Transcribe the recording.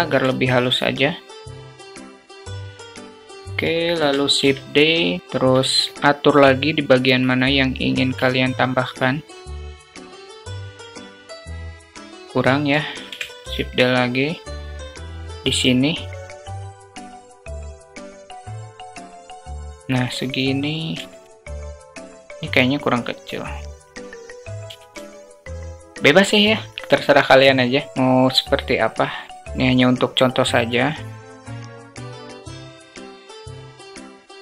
agar lebih halus saja. Oke, lalu Shift D, terus atur lagi di bagian mana yang ingin kalian tambahkan. Kurang ya, Shift D lagi di sini. Nah, segini. Ini kayaknya kurang kecil. Bebas sih ya, terserah kalian aja mau seperti apa. Ini hanya untuk contoh saja.